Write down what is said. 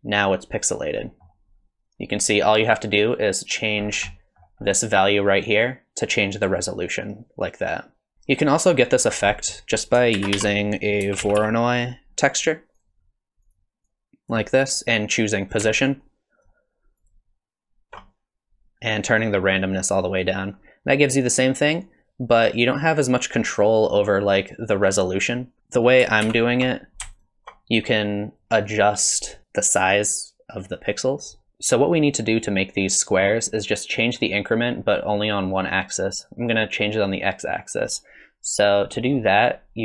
now it's pixelated. You can see all you have to do is change this value right here to change the resolution like that. You can also get this effect just by using a Voronoi texture like this and choosing position and turning the randomness all the way down. That gives you the same thing, but you don't have as much control over like the resolution. The way I'm doing it, you can adjust the size of the pixels. So what we need to do to make these squares is just change the increment, but only on one axis. I'm gonna change it on the x-axis. So to do that, you